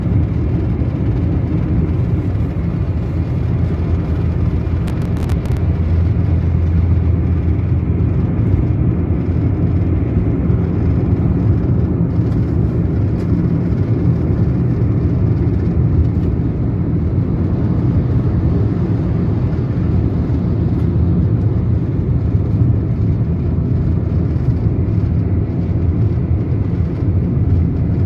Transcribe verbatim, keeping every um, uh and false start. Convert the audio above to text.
(no speech)